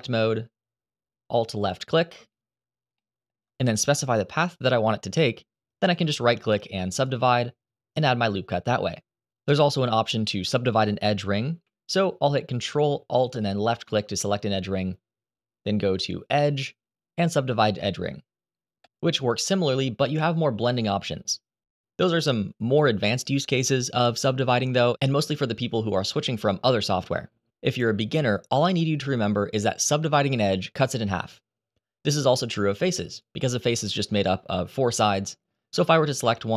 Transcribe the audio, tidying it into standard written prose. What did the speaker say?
mode, Alt left click, and then specify the path that I want it to take. Then I can just right click and subdivide and add my loop cut that way. There's also an option to subdivide an edge ring. So I'll hit Control Alt and then left click to select an edge ring, then go to Edge and subdivide edge ring, which works similarly, but you have more blending options. Those are some more advanced use cases of subdividing though, and mostly for the people who are switching from other software. If you're a beginner, all I need you to remember is that subdividing an edge cuts it in half. This is also true of faces, because a face is just made up of 4 sides. So if I were to select one